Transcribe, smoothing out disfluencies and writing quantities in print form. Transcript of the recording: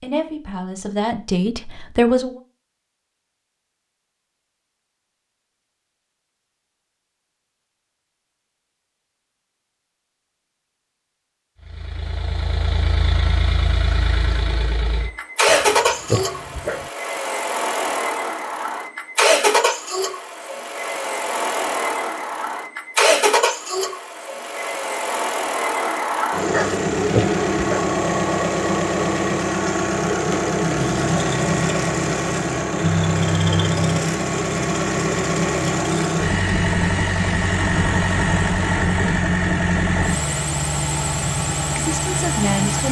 In every palace of that date, there was a existence of man is